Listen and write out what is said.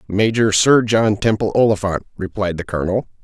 "Major Sir John Temple Oliphant," replied the colonel.